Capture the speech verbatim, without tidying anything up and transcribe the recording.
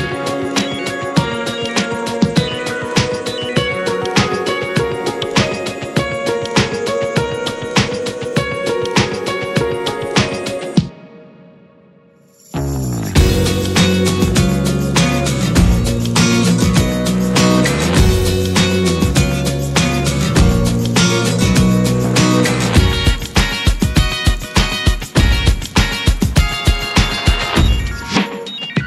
(no speech)